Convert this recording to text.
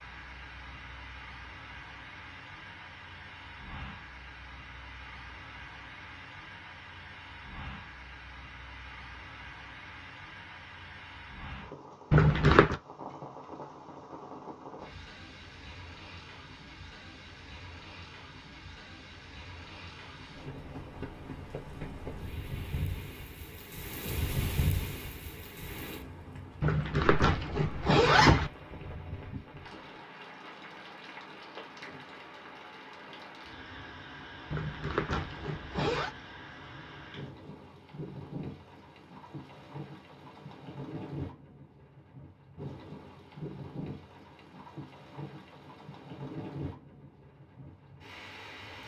(no speech)